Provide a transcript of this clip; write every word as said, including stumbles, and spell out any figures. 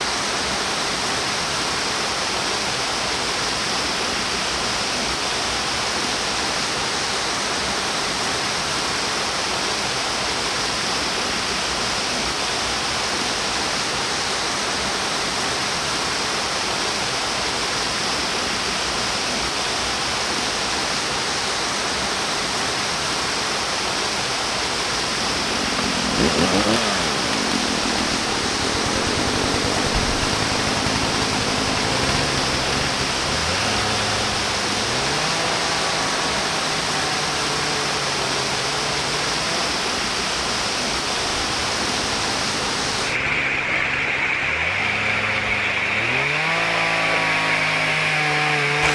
(no speech)